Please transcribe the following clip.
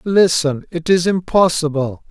Listen, it is impossible.